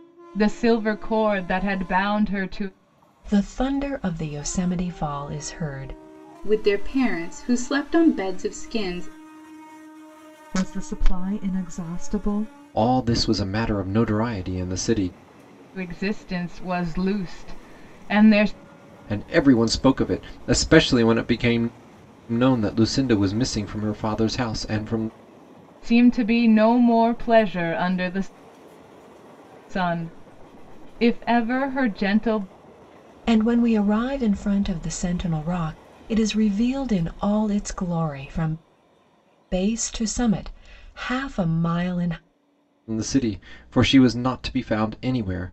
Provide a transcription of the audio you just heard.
the silver cord that had bound her to. The thunder of the Yosemite Fall is heard. With their parents, who slept on beds of skins. Was the supply inexhaustible? All this was a matter of notoriety in the city. Existence was loosed, and everyone spoke of it, especially when it became known that Lucinda was missing from her father's house and from. Seemed to be no more pleasure under the sun. If ever her gentle. And when we arrive in front of the Sentinel Rock, it is revealed in all its glory from base to summit, half a mile in the city, for she was not to be found anywhere.